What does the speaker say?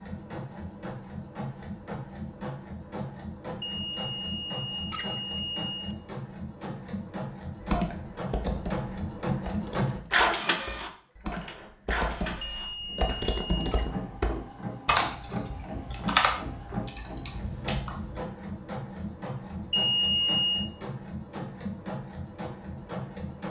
(no speech)